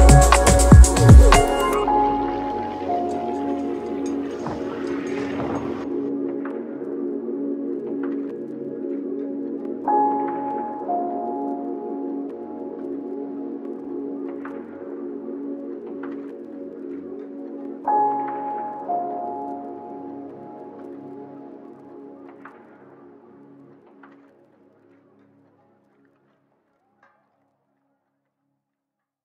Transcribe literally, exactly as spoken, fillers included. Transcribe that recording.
(no speech)